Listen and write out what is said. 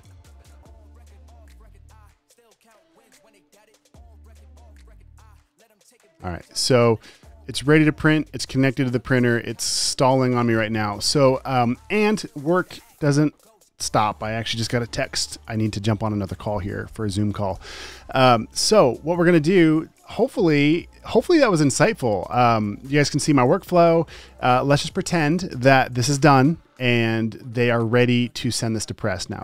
On record, off record, I still count wins when they got it. On record, off record, I let them take it. All right, so it's ready to print. It's connected to the printer. It's stalling on me right now. So, and work doesn't stop. I actually just got a text. I need to jump on another call here for a Zoom call. So what we're going to do, hopefully that was insightful. You guys can see my workflow. Let's just pretend that this is done and they are ready to send this to press now.